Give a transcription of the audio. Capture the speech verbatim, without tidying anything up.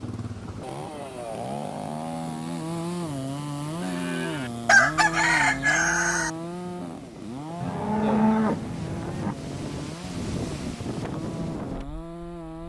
(no speech)